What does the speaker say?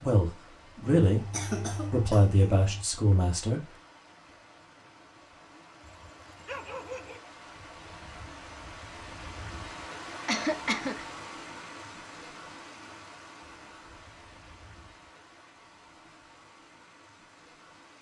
"Well, really," replied the abashed schoolmaster.